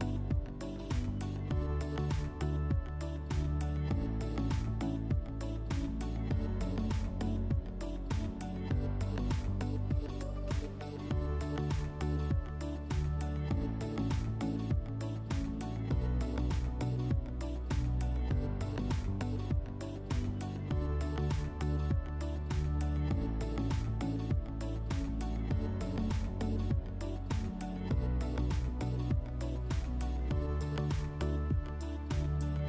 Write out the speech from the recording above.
(no speech)